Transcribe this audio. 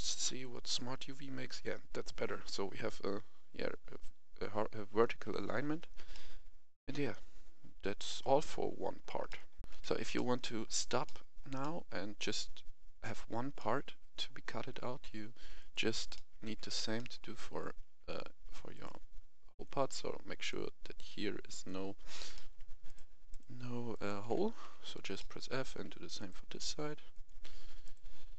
see what Smart UV makes. Yeah, that's better. So we have a vertical alignment. And yeah, that's all for one part. So if you want to stop now and just have one part to be cutted out, you just need the same to do for your whole part. So make sure that here is no hole. So just press F and do the same for this side.